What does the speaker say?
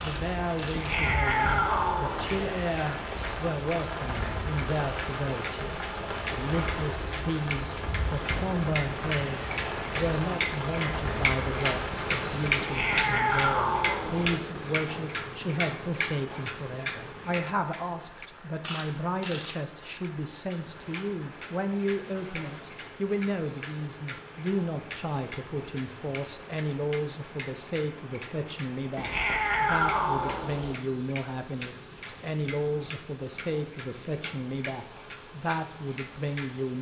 There we have the chill air were welcome in their severity. The leafless trees, the somber hills, were not wanted by the gods of beauty and joy, whose worship she had forsaken forever. I have asked that my bridal chest should be sent to you. When you open it, you will know the reason. Do not try to put in force any laws for the sake of fetching me back. That would bring you no happiness. Any laws for the sake of fetching me back. That would bring you